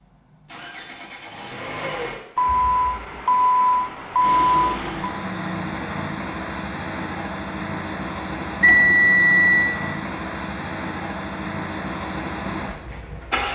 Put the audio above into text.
(no speech)